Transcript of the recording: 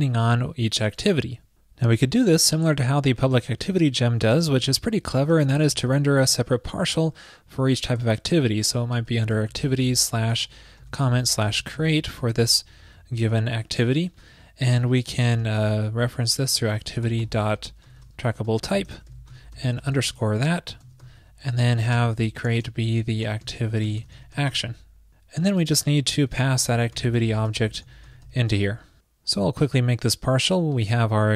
on each activity. Now we could do this similar to how the public activity gem does, which is pretty clever, and that is to render a separate partial for each type of activity. So it might be under activities/comment/create for this given activity, and we can reference this through activity.trackableType and underscore that, and then have the create be the activity action. And then we just need to pass that activity object into here. So I'll quickly make this partial. We have our